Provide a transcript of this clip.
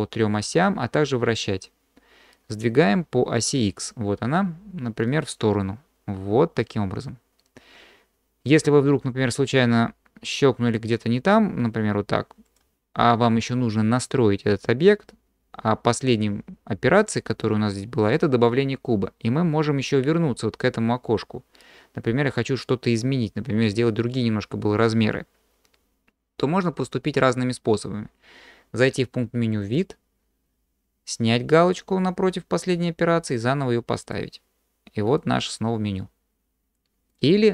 по 3 осям, а также вращать. Сдвигаем по оси X. Вот она, например, в сторону. Вот таким образом. Если вы вдруг, например, случайно щелкнули где-то не там, например, вот так, а вам еще нужно настроить этот объект, а последней операцией, которая у нас здесь была, это добавление куба. И мы можем еще вернуться вот к этому окошку. Например, я хочу что-то изменить, например, сделать другие немножко было размеры. То можно поступить разными способами. Зайти в пункт меню «Вид», снять галочку напротив последней операции и заново ее поставить. И вот наше снова меню. Или